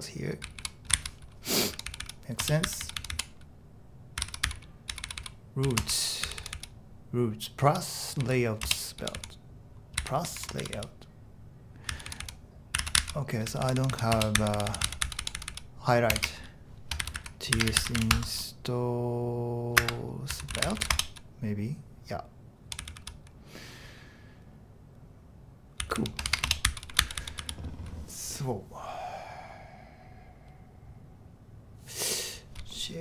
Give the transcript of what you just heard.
here. Makes sense? Roots plus layout spelled. Plus layout. Okay, so I don't have a highlight. TS install spelled, maybe, yeah. Cool. So